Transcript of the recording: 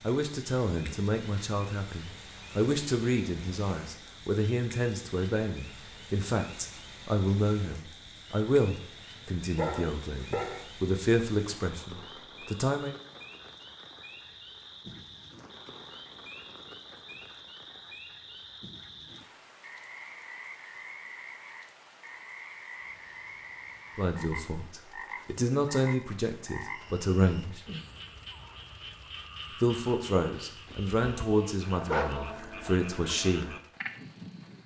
I wish to tell him to make my child happy. I wish to read in his eyes whether he intends to obey me. In fact, I will know him. I will, continued the old lady, with a fearful expression. The time may... Blind your fault. It is not only projected, but arranged. Villefort rose and ran towards his mother-in-law, for it was she.